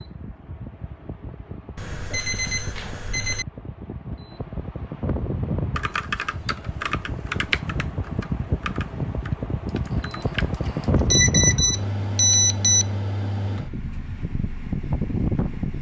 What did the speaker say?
(no speech)